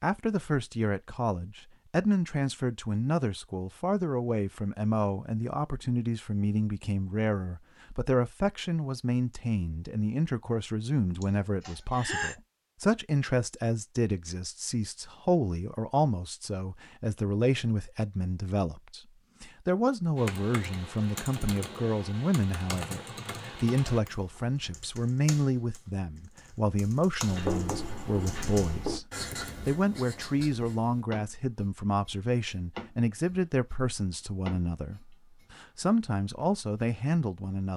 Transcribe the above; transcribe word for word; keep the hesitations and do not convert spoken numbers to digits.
After the first year at college, Edmund transferred to another school farther away from M O, and the opportunities for meeting became rarer, but their affection was maintained, and the intercourse resumed whenever it was possible. Such interest as did exist ceased wholly, or almost so, as the relation with Edmund developed. There was no aversion from the company of girls and women, however. The intellectual friendships were mainly with them, while the emotional ones were with boys. They went where trees or long grass hid them from observation, and exhibited their persons to one another. Sometimes also they handled one another.